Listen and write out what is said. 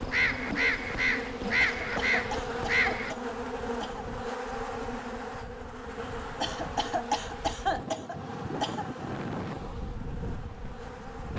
(no speech)